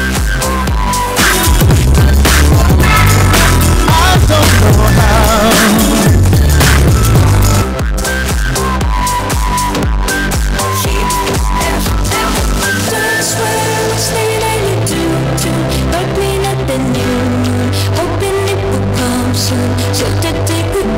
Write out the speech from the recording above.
(no speech)